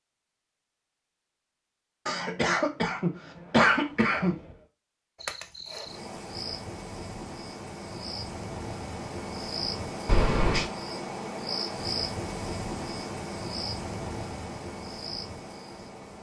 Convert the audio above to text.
(no speech)